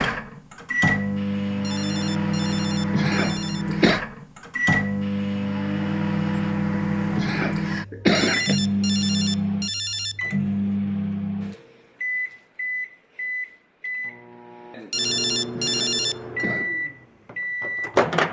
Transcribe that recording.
(no speech)